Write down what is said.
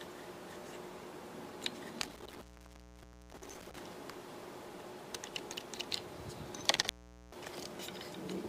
(no speech)